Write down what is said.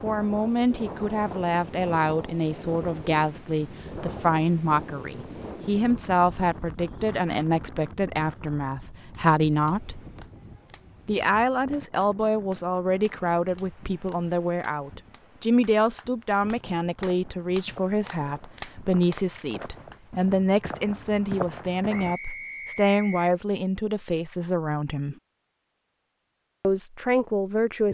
For a moment he could have laughed aloud in a sort of ghastly, defiant mockery. He himself had predicted an unexpected aftermath, had he not? The aisle at his elbow was already crowded with people on their way out. Jimmie Dale stooped down mechanically to reach for his hat beneath his seat, and the next instant he was standing up, staring wildly into the faces around him. Those tranquil, virtuous